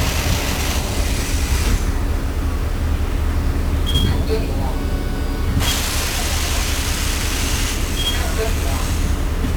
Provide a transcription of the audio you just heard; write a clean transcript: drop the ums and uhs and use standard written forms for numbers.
(no speech)